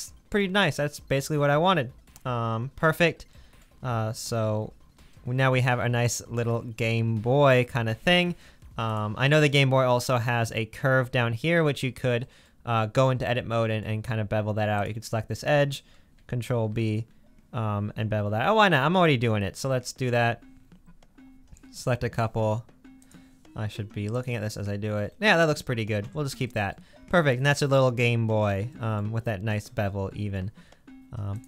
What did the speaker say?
pretty nice. That's basically what I wanted. Perfect. So now we have a nice little Game Boy kind of thing. I know the Game Boy also has a curve down here, which you could go into edit mode and kind of bevel that out. You could select this edge, Control B, and bevel that. Oh, why not? I'm already doing it. So let's do that. Select a couple. I should be looking at this as I do it. Yeah, that looks pretty good. We'll just keep that. Perfect. And that's a little Game Boy with that nice bevel even.